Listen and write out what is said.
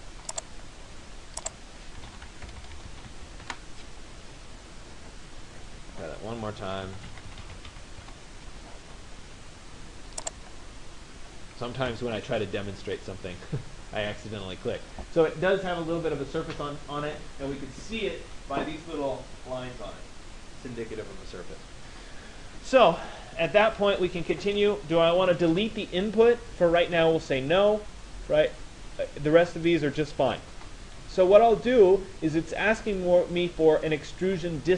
Try that one more time. Sometimes when I try to demonstrate something, I accidentally click. So it does have a little bit of a surface on it, and we can see it by these little lines on it. It's indicative of a surface. So at that point, we can continue. Do I want to delete the input? For right now, we'll say no. Right? The rest of these are just fine. So what I'll do is it's asking me for an extrusion distance.